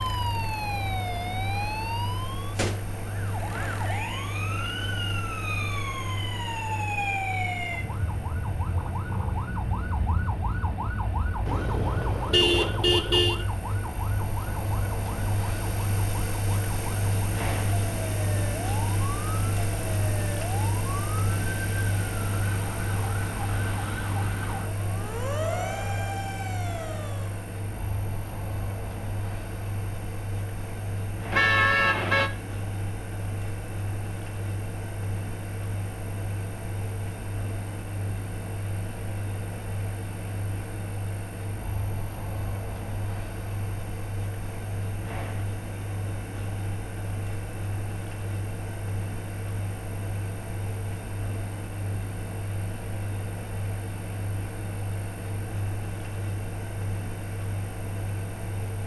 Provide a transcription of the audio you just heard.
(no speech)